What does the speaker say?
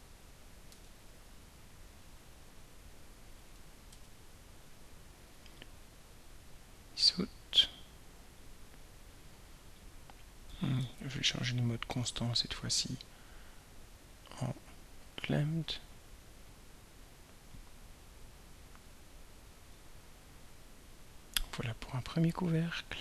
Je vais changer le mode constant cette fois-ci en clamped. Voilà pour un premier couvercle.